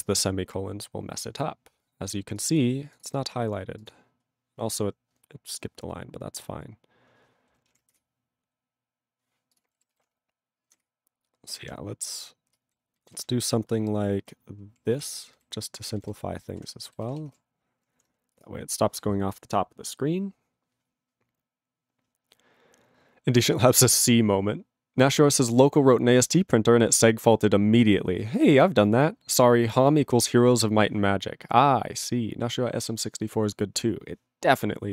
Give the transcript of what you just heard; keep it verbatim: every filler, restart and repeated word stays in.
the semicolons will mess it up. As you can see, it's not highlighted. Also, it, it skipped a line, but that's fine. So yeah, let's let's do something like this, just to simplify things as well. That way it stops going off the top of the screen. Edition Labs a C moment. Nashor says local wrote an A S D printer and it seg faulted immediately. Hey, I've done that. Sorry, Hom equals Heroes of Might and Magic. Ah, I see. Nashor S M sixty-four is good too. It definitely